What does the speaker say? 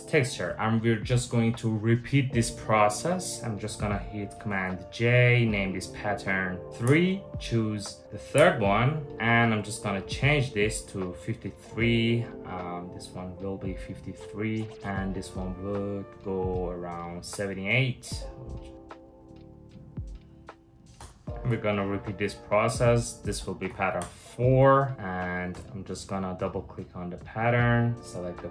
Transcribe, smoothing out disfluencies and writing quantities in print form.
texture, and we're just going to repeat this process. I'm just gonna hit Command J, name this pattern 3, choose the third one, and I'm just gonna change this to 53. This one will be 53, and this one would go around 78. We're gonna repeat this process. This will be pattern 4, and I'm just gonna double click on the pattern, select the